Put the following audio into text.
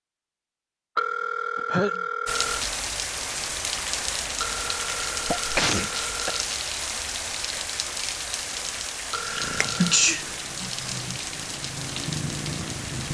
(no speech)